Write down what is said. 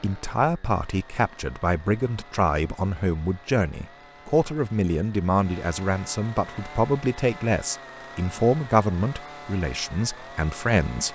entire party captured by brigand tribe on homeward journey. 250,000 demanded as ransom, but would probably take less. Inform government, relations, and friends.